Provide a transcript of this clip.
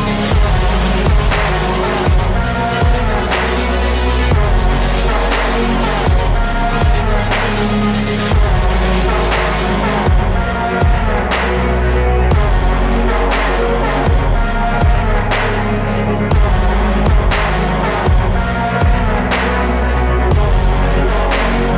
(no speech)